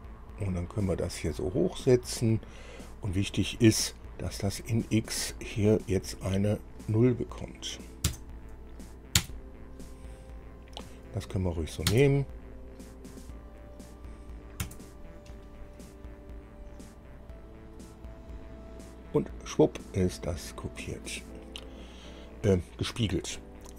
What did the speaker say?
Und dann können wir das hier so hochsetzen. Und wichtig ist, dass das in X hier jetzt eine 0 bekommt. Das können wir ruhig so nehmen. Und schwupp ist das kopiert. Gespiegelt.